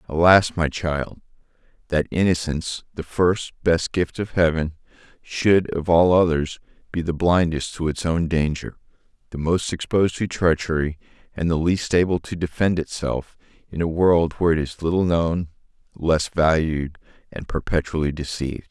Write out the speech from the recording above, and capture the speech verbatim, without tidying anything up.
Alas, my child, that innocence, the first best gift of heaven, should, of all others, be the blindest to its own danger, the most exposed to treachery, and the least able to defend itself in a world where it is little known, less valued, and perpetually deceived.